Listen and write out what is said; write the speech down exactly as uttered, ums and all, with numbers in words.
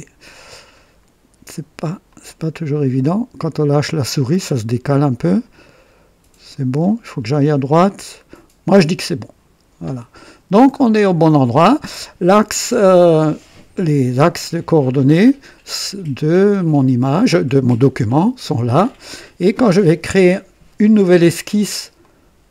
c'est pas, c'est pas toujours évident. Quand on lâche la souris, ça se décale un peu. C'est bon, il faut que j'aille à droite. Moi, je dis que c'est bon. Voilà. Donc, on est au bon endroit. L'axe, euh, les axes de coordonnées de mon image, de mon document, sont là. Et quand je vais créer une nouvelle esquisse